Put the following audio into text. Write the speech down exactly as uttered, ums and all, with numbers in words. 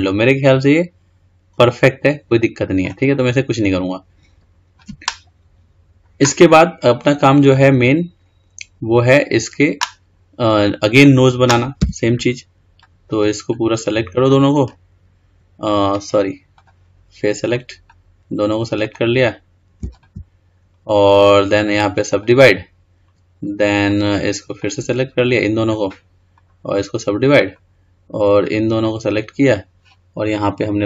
लो मेरे ख्याल से ये परफेक्ट है, कोई दिक्कत नहीं है। ठीक है, तो मैं इसे कुछ नहीं करूंगा। इसके बाद अपना काम जो है मेन वो है इसके अगेन नोज बनाना, सेम चीज। तो इसको पूरा सेलेक्ट करो दोनों को, सॉरी फेस सेलेक्ट, दोनों को सेलेक्ट कर लिया और देन यहाँ पे सब डिवाइड, देन इसको फिर से सेलेक्ट कर लिया इन दोनों को और इसको सब डिवाइड और इन दोनों को सेलेक्ट किया और यहाँ पे हमने